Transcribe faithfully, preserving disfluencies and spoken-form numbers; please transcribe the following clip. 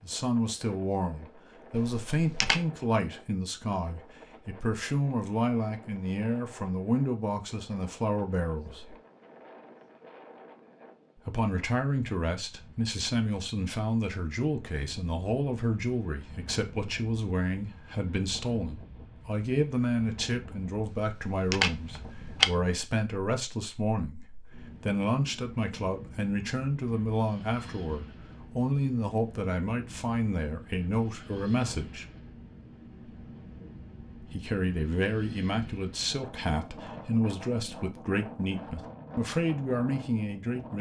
The sun was still warm. There was a faint pink light in the sky, a perfume of lilac in the air from the window boxes and the flower barrels. Upon retiring to rest, Missus Samuelson found that her jewel case and the whole of her jewelry, except what she was wearing, had been stolen. I gave the man a tip and drove back to my rooms, where I spent a restless morning, then lunched at my club and returned to the Milan afterward, only in the hope that I might find there a note or a message. He carried a very immaculate silk hat and was dressed with great neatness. I'm afraid we are making a great